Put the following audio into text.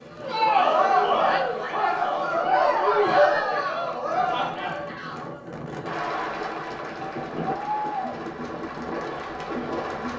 (no speech)